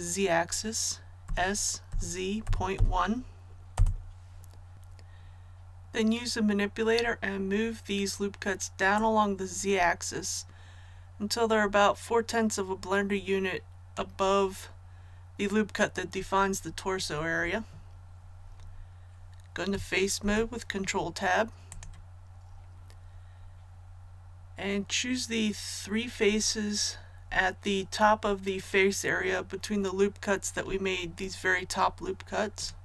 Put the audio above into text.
z-axis sz.1. Then use the manipulator and move these loop cuts down along the z-axis until they're about 4/10 of a blender unit above the loop cut that defines the torso area. Go into face mode with Control Tab and choose the 3 faces at the top of the face area between the loop cuts that we made, these very top loop cuts.